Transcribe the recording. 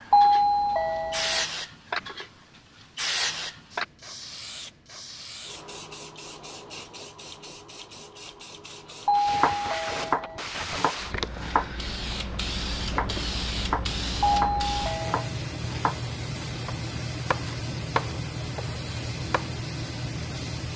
(no speech)